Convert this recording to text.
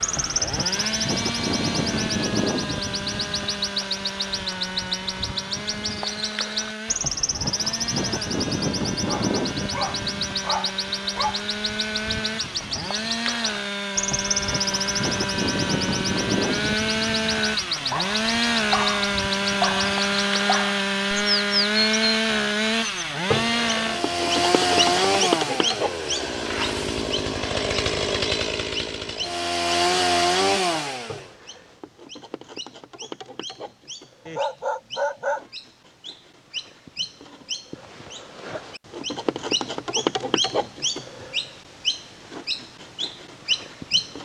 (no speech)